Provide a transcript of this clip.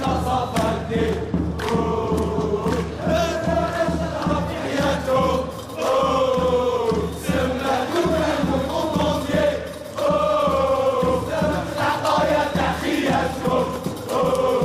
(no speech)